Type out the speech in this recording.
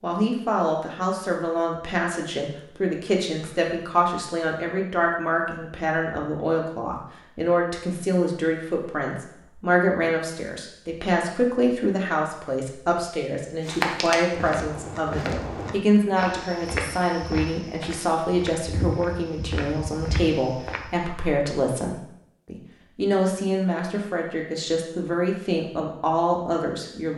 While he followed, the house servant along the passage and through the kitchen, stepping cautiously on every dark marking pattern of the oilcloth in order to conceal his dirty footprints. Margaret ran upstairs. They passed quickly through the house place, upstairs, and into the quiet presence of the day. Higgins nodded to her as a sign of greeting, and she softly adjusted her working materials on the table and prepared to listen. You know, seeing Master Frederick is just the very thing of all others. Your